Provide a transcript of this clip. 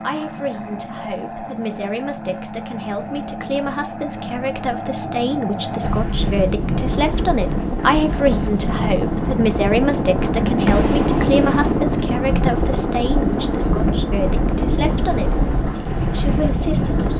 I have reason to hope that Miserrimus Dexter can help me to clear my husband's character of the stain which the Scotch verdict has left on it. I have reason to hope that Miserrimus Dexter can help me to clear my husband's character of the stain which the Scotch verdict has left on it. She will assist in